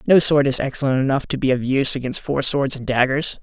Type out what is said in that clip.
No sword is excellent enough to be of use against 4 swords and daggers.